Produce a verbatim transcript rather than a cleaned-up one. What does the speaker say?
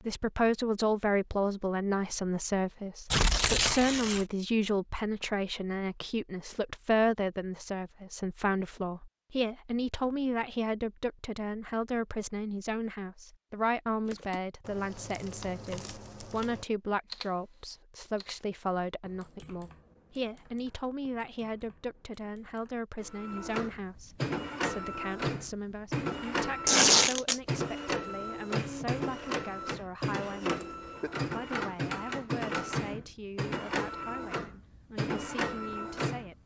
This proposal was all very plausible and nice on the surface, but Cernan, with his usual penetration and acuteness, looked further than the surface and found a flaw. Here, and he told me that he had abducted her and held her a prisoner in his own house. The right arm was bared, the lancet inserted. One or two black drops sluggishly followed, and nothing more. Here, and he told me that he had abducted her and held her a prisoner in his own house, said the Count with some embarrassment. He attacked her so unexpectedly and with so like a ghost or a highwayman. By the way, I have a word to say to you about highwaymen. I was seeking you to say it.